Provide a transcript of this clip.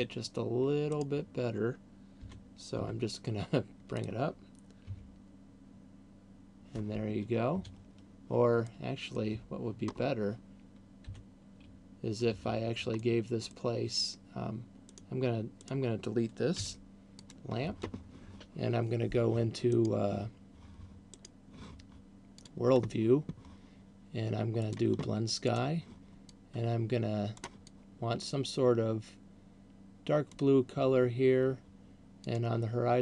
just a little bit better. So I'm just going to bring it up. And there you go. Or actually, what would be better is if I actually gave this place, I'm gonna delete this lamp, and I'm gonna go into world view, and I'm gonna do blend sky, and I'm gonna want some sort of dark blue color here, and on the horizon